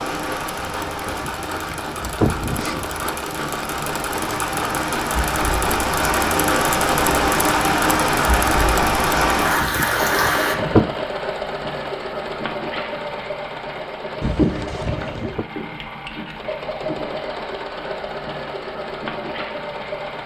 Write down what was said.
(no speech)